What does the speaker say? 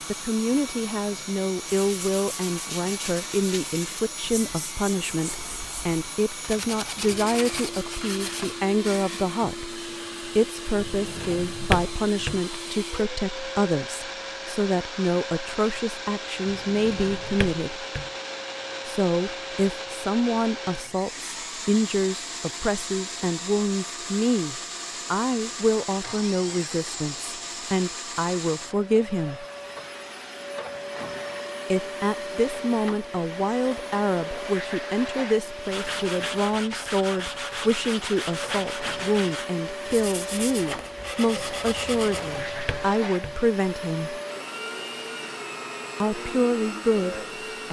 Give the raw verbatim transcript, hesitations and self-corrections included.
The community has no ill will and rancor in the infliction of punishment, and it does not desire to appease the anger of the heart. Its purpose is, by punishment, to protect others, so that no atrocious actions may be committed. So, if someone assaults, injures, oppresses, and wounds me, I will offer no resistance, and I will forgive him. If at this moment a wild Arab were to enter this place with a drawn sword, wishing to assault, wound, and kill you, most assuredly I would prevent him. Are purely good